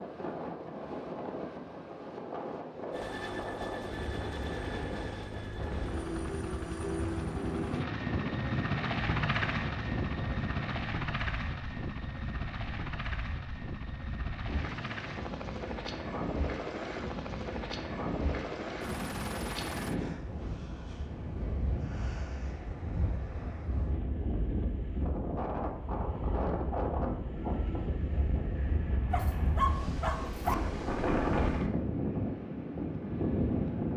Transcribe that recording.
(no speech)